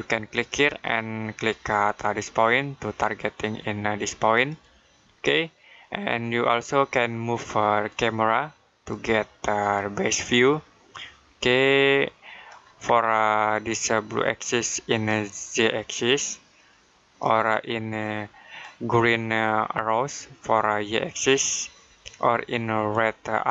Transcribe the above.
You can click here and click this point to targeting in this point. Okay, and you also can move camera to get best view. Okay, for this blue axis in Z axis, or in green arrows for Y axis, or in red